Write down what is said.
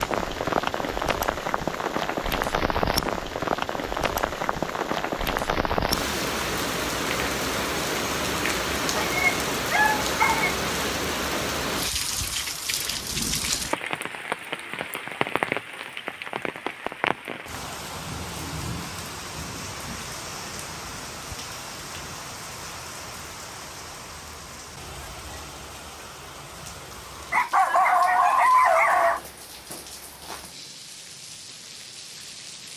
(no speech)